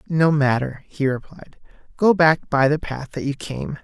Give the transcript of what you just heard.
"No matter," he replied. "Go back by the path that you came.